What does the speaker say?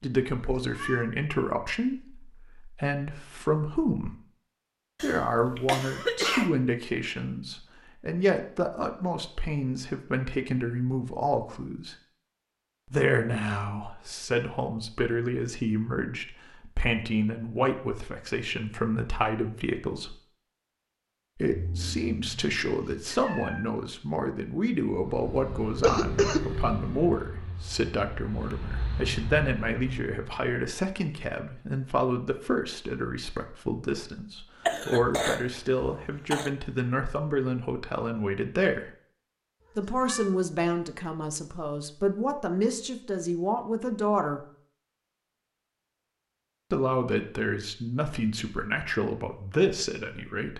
Did the composer fear an interruption? And from whom? There are 1 or 2 indications, and yet the utmost pains have been taken to remove all clues. "There now," said Holmes bitterly as he emerged, panting and white with vexation from the tide of vehicles. "It seems to show that someone knows more than we do about what goes on upon the moor," said Dr. Mortimer. "I should then at my leisure have hired a second cab and followed the first at a respectful distance, or better still, have driven to the Northumberland Hotel and waited there." "The parson was bound to come, I suppose, but what the mischief does he want with a daughter?" "Allow that there's nothing supernatural about this, at any rate,"